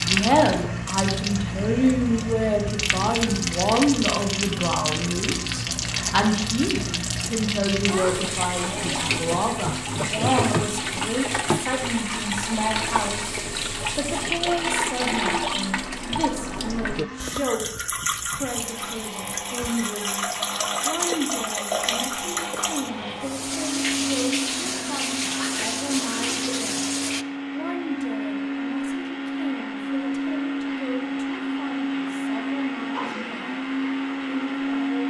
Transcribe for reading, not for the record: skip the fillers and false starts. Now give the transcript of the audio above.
Well, I can tell you where to find one of the brown roots, and he can tell you where to find his brother. There was great excitement in the small house, but the boy said nothing. This made a joke spread the table angrily. One day,